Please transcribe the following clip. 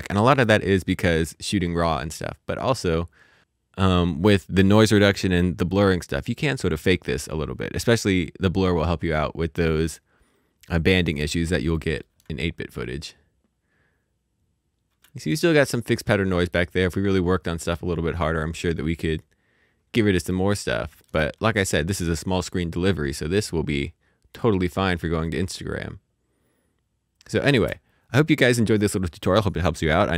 And a lot of that is because shooting raw and stuff, but also with the noise reduction and the blurring stuff, you can sort of fake this a little bit, especially the blur will help you out with those banding issues that you'll get in 8-bit footage. You see, you still got some fixed pattern noise back there. If we really worked on stuff a little bit harder, I'm sure that we could get rid of some more stuff. But like I said, this is a small screen delivery, so this will be totally fine for going to Instagram. So anyway, I hope you guys enjoyed this little tutorial. Hope it helps you out.